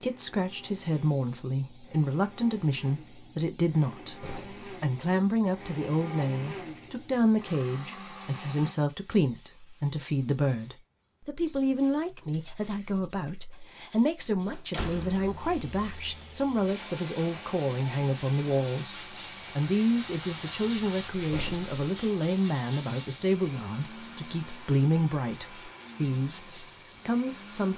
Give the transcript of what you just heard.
Kit scratched his head mournfully, in reluctant admission that it did not, and clambering up to the old nail, took down the cage, and set himself to clean it, and to feed the bird. 'The people even like me as I go about, and make so much of me that I am quite abashed. Some relics of his old calling hang upon the walls, and these it is the chosen recreation of a little lame man about the stable yard to keep gleaming bright. These comes sometimes